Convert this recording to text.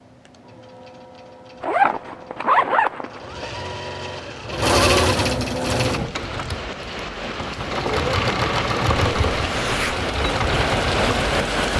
(no speech)